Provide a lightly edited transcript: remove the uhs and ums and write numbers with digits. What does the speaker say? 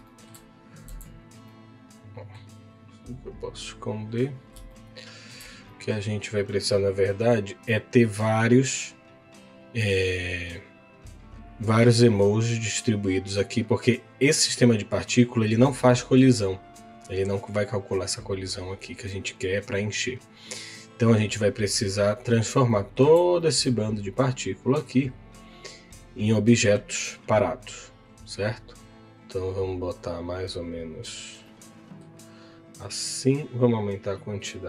Eu posso esconder. O que a gente vai precisar, na verdade, é ter vários emojis distribuídos aqui, porque esse sistema de partícula ele não faz colisão. Ele não vai calcular essa colisão aqui que a gente quer para encher. Então a gente vai precisar transformar todo esse bando de partícula aqui em objetos parados, certo? Então vamos botar mais ou menos assim. Vamos aumentar a quantidade